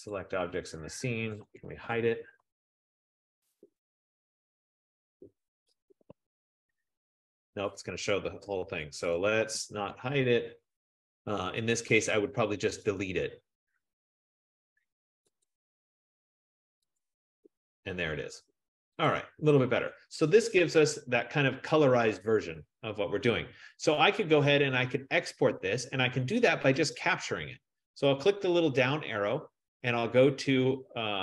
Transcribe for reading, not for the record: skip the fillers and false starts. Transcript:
select objects in the scene. Can we hide it? Nope, it's going to show the whole thing. So let's not hide it. In this case, I would probably just delete it. And there it is. All right, a little bit better. So this gives us that kind of colorized version of what we're doing. So I could go ahead and I could export this, and I can do that by just capturing it. So I'll click the little down arrow and I'll go to